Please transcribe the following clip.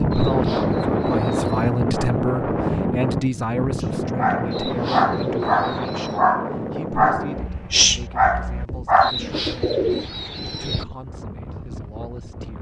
by his violent temper, and desirous of striking a terror into the nation, he proceeded, taking examples of the to consummate his lawless tyranny.